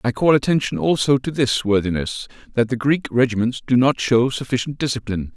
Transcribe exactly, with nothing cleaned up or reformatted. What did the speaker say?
I call attention also to this worthiness, that the Greek regiments do not show sufficient discipline.